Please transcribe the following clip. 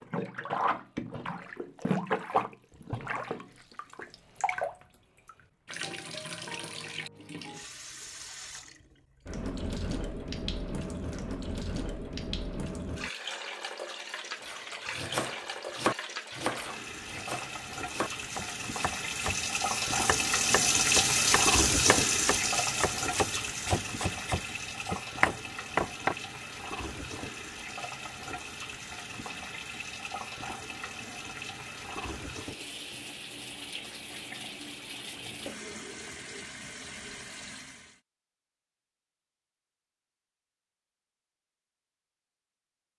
(no speech)